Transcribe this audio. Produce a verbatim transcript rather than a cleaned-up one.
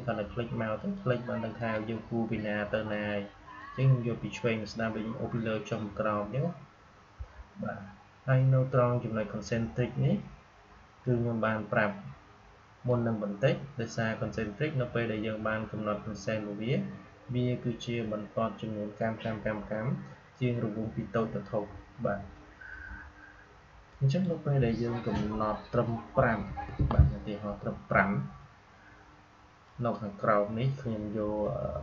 thằng là click màu tới click bằng đường thao dùng cua pina tờ này chứ vô bị train đang bị opiler trong cloud nhé và hay neutron dùng này concentric nhé từ nhóm bàn prap môn nâng bản tích để xa concentric nó về để dân bàn cầm nọt concent của viết bia cứ chia bằng toàn trong nguồn cam cam cam cam chia rồi vùng pito tập thục bạn chắc nó về để dân cầm nọt trầm pram bạn thì họ trầm pram nó thằng cloud ní không vô